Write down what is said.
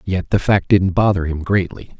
Yet the fact didn't bother him greatly.